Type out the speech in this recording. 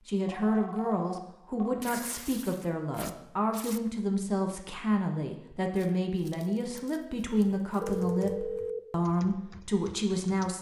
She had heard of girls who would not speak of their love, arguing to themselves cannily that there may be many a slip between the cup and the lip. Arm, to which she was now